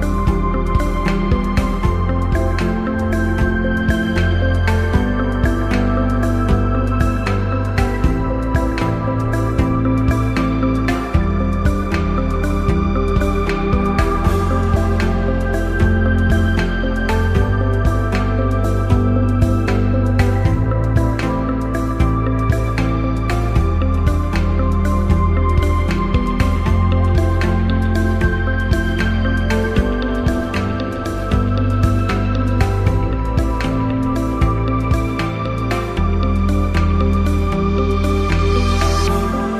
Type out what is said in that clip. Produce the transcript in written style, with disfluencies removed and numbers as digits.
(no speech)